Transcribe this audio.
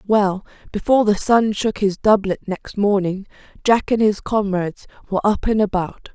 Well, before the sun shook his doublet next morning, Jack and his comrades were up and about.